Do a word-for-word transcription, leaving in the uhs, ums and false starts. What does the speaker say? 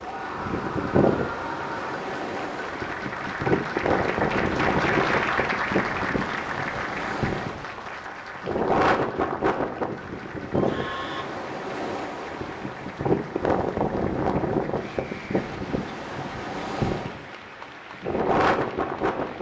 (no speech)